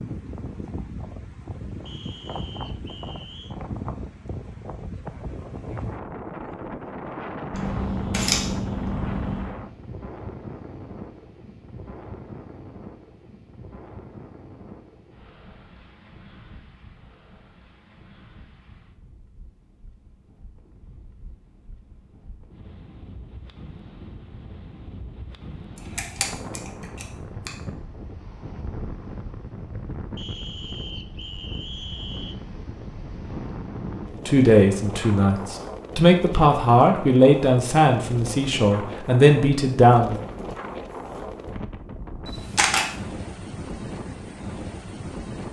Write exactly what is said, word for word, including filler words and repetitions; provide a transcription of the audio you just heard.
Two days and two nights. To make the path hard, we laid down sand from the seashore and then beat it down.